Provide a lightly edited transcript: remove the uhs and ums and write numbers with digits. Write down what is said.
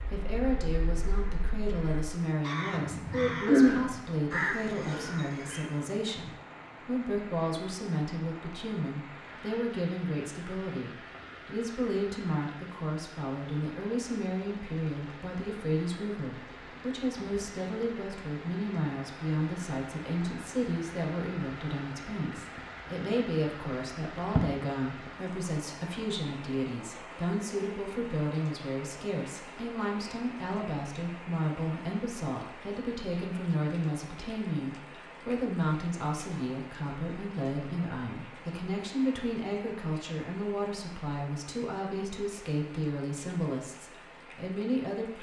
If Eridu was not the cradle of the Sumerian race, it was possibly the cradle of Sumerian civilization. When brick walls were cemented with bitumen, they were given great stability. It is believed to mark the course followed in the early Sumerian period by the Euphrates River, which has moved steadily westward many miles beyond the sites of ancient cities that were erected on its banks. It may be, of course, that Baal Dagon represents a fusion of deities. Stone suitable for building was very scarce, and limestone, alabaster, marble, and basalt had to be taken from northern Mesopotamia, where the mountains also yield copper and lead and iron. The connection between agriculture and the water supply was too obvious to escape the early symbolists, and many other